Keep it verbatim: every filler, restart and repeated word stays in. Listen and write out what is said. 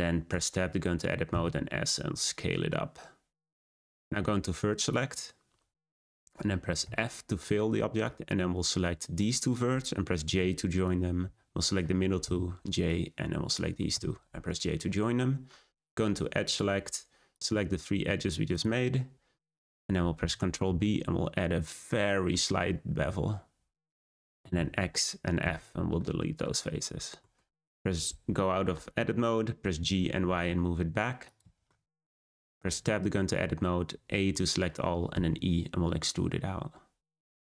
Then press tab to go into edit mode and S and scale it up. Now go into verge select and then press F to fill the object, and then we'll select these two verges and press J to join them. We'll select the middle two, J, and then we'll select these two and press J to join them. Go into edge select, select the three edges we just made, and then we'll press control B and we'll add a very slight bevel. And then X and F, and we'll delete those faces. Press go out of edit mode, press G and Y and move it back. Press tab to go into edit mode, A to select all, and then E, and we'll extrude it out.